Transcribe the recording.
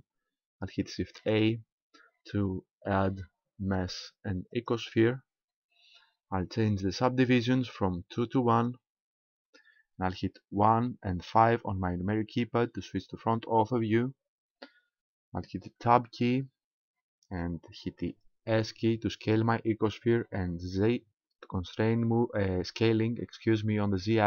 and hit Shift A to add mesh and ecosphere. I'll change the subdivisions from 2 to 1, and I'll hit 1 and 5 on my numeric keypad to switch to front overview. I'll hit the Tab key and hit the S key to scale my ecosphere, and Z to constrain scaling on the Z